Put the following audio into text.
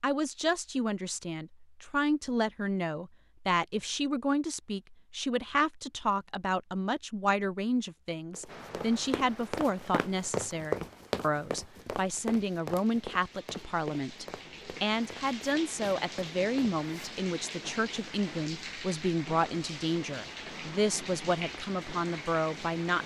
I was just, you understand, trying to let her know that if she were going to speak, she would have to talk about a much wider range of things than she had before thought necessary. By sending a Roman Catholic to Parliament, and had done so at the very moment in which the Church of England was being brought into danger. This was what had come upon the borough by not